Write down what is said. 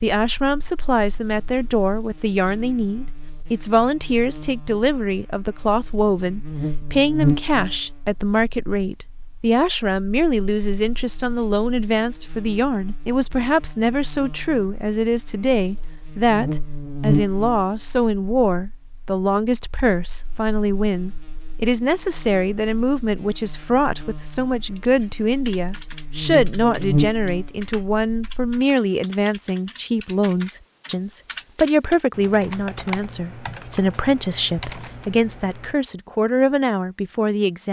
The ashram supplies them at their door with the yarn they need. Its volunteers take delivery of the cloth woven, paying them cash at the market rate. The ashram merely loses interest on the loan advanced for the yarn. It was perhaps never so true as it is today that, as in law so in war, the longest purse finally wins. It is necessary that a movement which is fraught with so much good to India should not degenerate into one for merely advancing cheap loans. But you're perfectly right not to answer. It's an apprenticeship against that cursed quarter of an hour before the exam.